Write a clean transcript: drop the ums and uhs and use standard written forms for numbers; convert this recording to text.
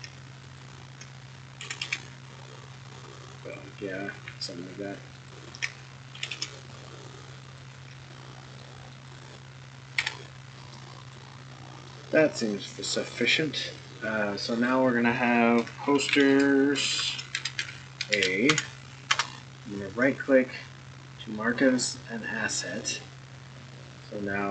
But yeah, something like that. That seems sufficient. So now we're gonna have posters A. I'm gonna right click to mark as an asset. So now